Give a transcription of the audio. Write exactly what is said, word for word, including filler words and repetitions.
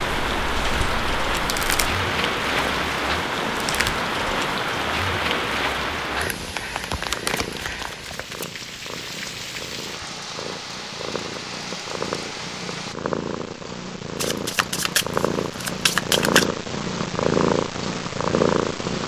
(no speech)